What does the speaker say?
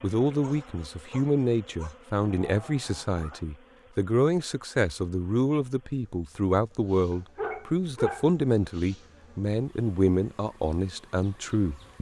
With all the weakness of human nature found in every society, the growing success of the rule of the people throughout the world proves that fundamentally, men and women are honest and true.